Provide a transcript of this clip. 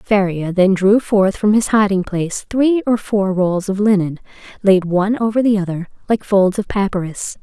Faria then drew forth from his hiding place 3 or 4 rolls of linen, laid one over the other, like folds of papyrus.